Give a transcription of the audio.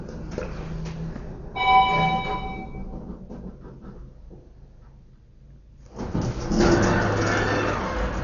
(no speech)